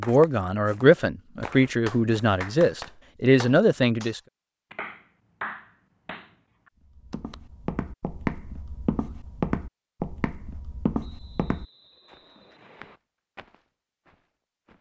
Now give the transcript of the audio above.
Gorgon or a griffin, a creature who does not exist. It is another thing to discover.